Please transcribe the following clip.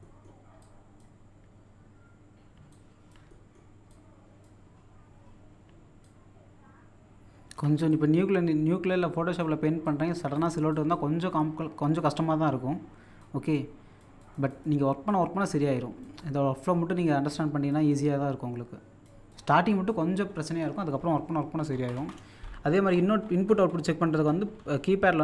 கொஞ்சம் இப்போ நியூக்ளியரில் ஃபோட்டோஷாப்பில் பெயிண்ட் பண்ணுறீங்க, சடனாக சிலோட்டு வந்தால் கொஞ்சம் கஷ்டமாக தான் இருக்கும். ஓகே, பட் நீங்கள் ஒர்க் பண்ண சரியாயிடும். இந்த ஒர்க் ஃப்ளோ மட்டும் நீங்கள் அண்டர்ஸ்டாண்ட் பண்ணிங்கன்னா ஈஸியாக தான் இருக்கும் உங்களுக்கு. ஸ்டார்டிங் மட்டும் கொஞ்சம் பிரச்சனையாக இருக்கும், அதுக்கப்புறம் ஒர்க் பண்ண சரியாயிடும். அதே மாதிரி இன்புட் அவுட்புட் செக் பண்ணுறதுக்கு வந்து கீபேடில்